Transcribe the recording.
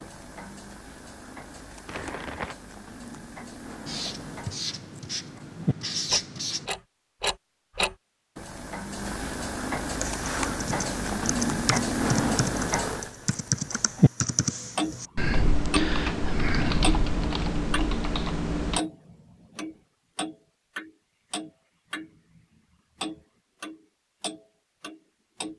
(no speech)